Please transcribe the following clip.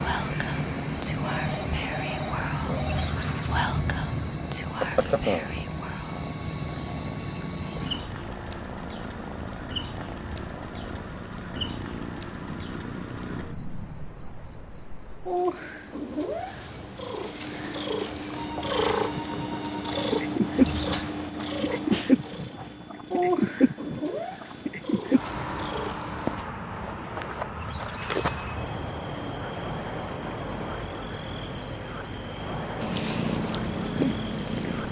Welcome to our fairy world. Welcome to our fairy world. Oh.